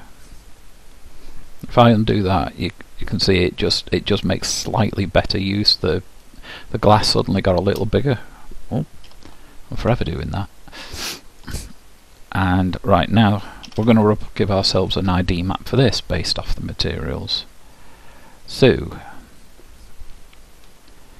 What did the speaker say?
If I undo that, you can see it just makes slightly better use. The glass suddenly got a little bigger. Oh, I'm forever doing that. And right now we're going to give ourselves an ID map for this based off the materials. So